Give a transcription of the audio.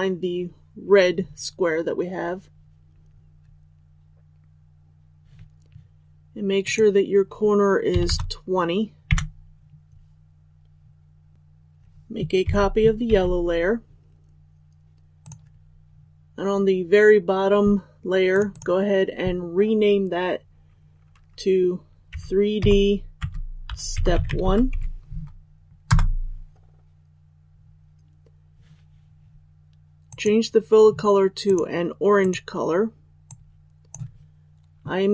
find the red square that we have. And make sure that your corner is 20. Make a copy of the yellow layer. And on the very bottom layer, go ahead and rename that to 3D Step 1. Change the fill color to an orange color. I am